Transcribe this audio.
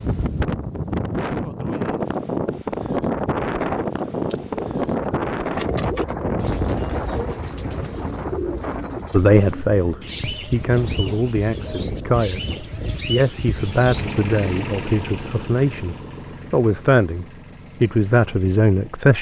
They had failed. He cancelled all the access to Caius. Yes, he forbade the day of his assassination. Notwithstanding, it was that of his own accession.